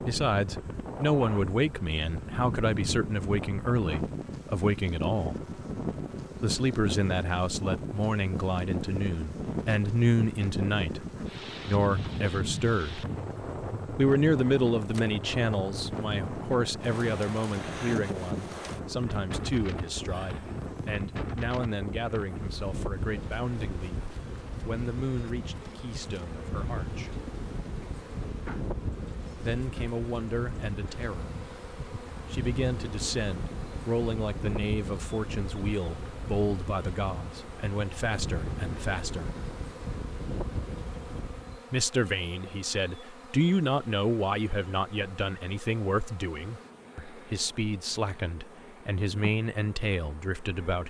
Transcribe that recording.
Besides, no one would wake me, and how could I be certain of waking early, of waking at all? The sleepers in that house let morning glide into noon, and noon into night, nor ever stirred. We were near the middle of the many channels, my horse every other moment clearing one, sometimes two in his stride, and now and then gathering himself for a great bounding leap, when the moon reached the keystone of her arch. Then came a wonder and a terror. She began to descend, rolling like the nave of Fortune's wheel, bowled by the gods, and went faster and faster. "Mr. Vane," he said, "do you not know why you have not yet done anything worth doing?" His speed slackened, and his mane and tail drifted about